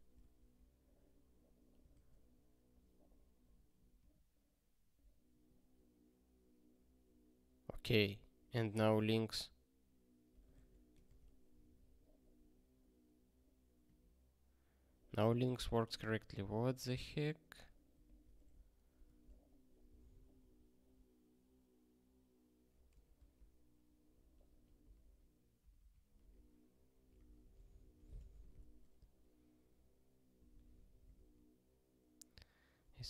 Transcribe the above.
Okay, and now links. Now links works correctly. What the heck?